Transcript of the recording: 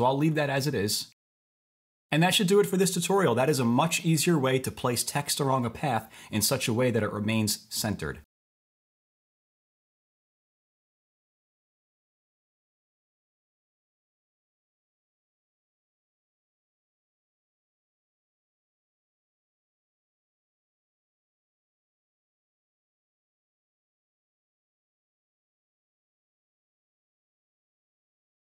So I'll leave that as it is. And that should do it for this tutorial. That is a much easier way to place text along a path in such a way that it remains centered.